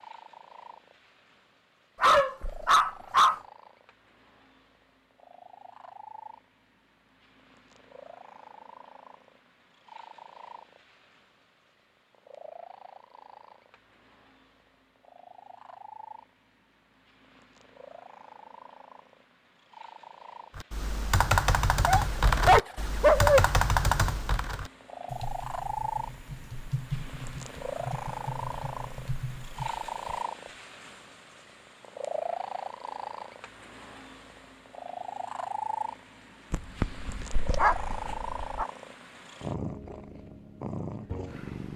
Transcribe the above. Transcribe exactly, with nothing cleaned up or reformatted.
(no speech)